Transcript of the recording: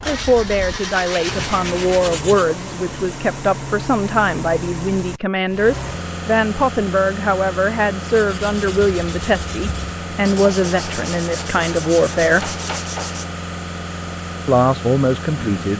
I forbear to dilate upon the war of words which was kept up for some time by these windy commanders. Van Poffenburgh, however, had served under William the Testy, and was a veteran in this kind of warfare. Last almost completed,